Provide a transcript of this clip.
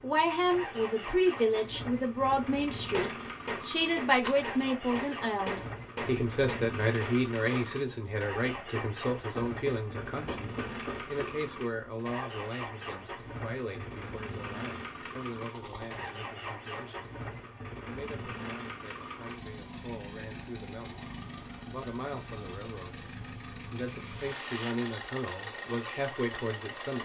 Wareham was a pretty village with a broad main street, shaded by great maples and elms. He confessed that neither he nor any citizen had a right to consult his own feelings or conscience in a case where a law of the land had been violated before his own eyes. Only those of the land could make his calculations. He made up his mind that a fine vein of coal ran through the mountains, about a mile from the railroad, and that the place to run in a tunnel was halfway towards its summit.